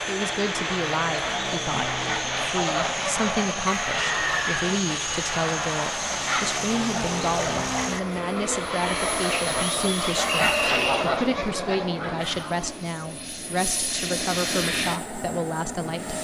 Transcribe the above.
It was good to be alive, he thought. Free, something accomplished, with leave to tell a girl. His brain had been galling, and the madness of gratification consumed his strength. He couldn't persuade me that I should rest now, rest to recover from a shock that will last a lifetime.